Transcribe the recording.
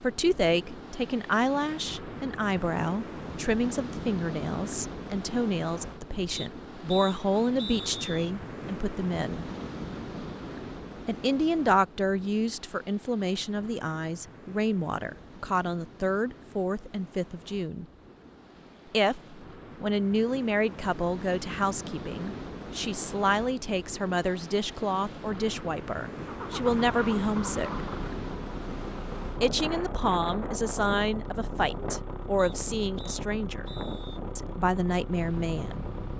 For toothache, take an eyelash, an eyebrow, trimmings of the fingernails, and toenails of the patient. Bore a hole in a beech tree and put them in. An Indian doctor used for inflammation of the eyes rainwater, caught on the 3rd, 4th, and 5th of June. If, when a newly married couple go to housekeeping, she slyly takes her mother's dishcloth or dish wiper, she will never be homesick. Itching in the palm is a sign of a fight or of seeing a stranger. By the Nightmare Man.